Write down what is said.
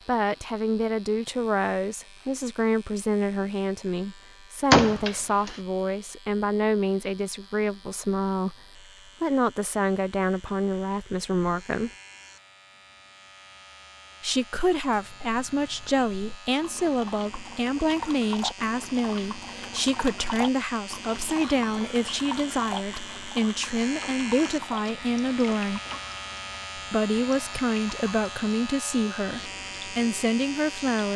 But, having bid adieu to Rose, Mrs. Graham presented her hand to me, saying with a soft voice, and by no means a disagreeable smile, "Let not the sun go down upon your wrath, Mr. Markham." She could have as much jelly and syllabub and blancmange as Milly. She could turn the house upside down if she desired, and trim and beautify and adorn. But he was kind about coming to see her, and sending her flowers